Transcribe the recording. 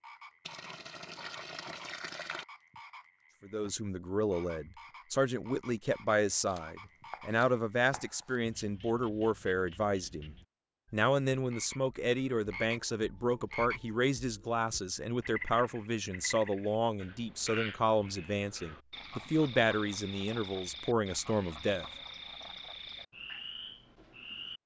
For those whom the guerrilla led, Sergeant Whitley kept by his side, and out of a vast experience in border warfare advised him. Now and then when the smoke eddied or the banks of it broke apart, he raised his glasses and with their powerful vision saw the long and deep Southern columns advancing, the field batteries in the intervals pouring a storm of death.